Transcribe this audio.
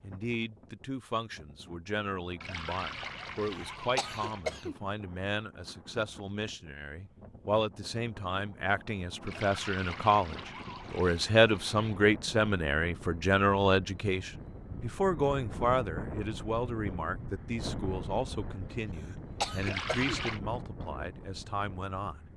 Indeed, the two functions were generally combined, for it was quite common to find a man a successful missionary, while at the same time acting as professor in a college, or as head of some great seminary for general education. Before going farther, it is well to remark that these schools also continued and increased and multiplied as time went on.